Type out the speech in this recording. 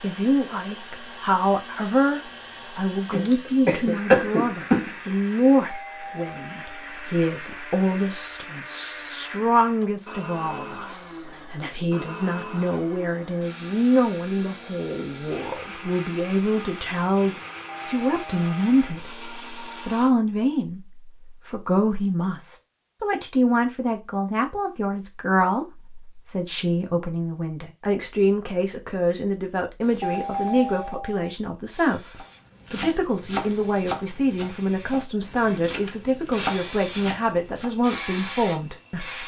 If you like. However, I will go with you to my brother, the North Wind. He is the oldest and strongest of all of us, and if he does not know where it is, no one in the whole world will be able to tell you." She wept and lamented, but all in vain, for go he must. "How much do you want for that gold apple of yours, girl?" said she, opening the window. An extreme case occurs in the devout imagery of the Negro population of the South. The difficulty in the way of receding from an accustomed standard is the difficulty of breaking a habit that has once been formed.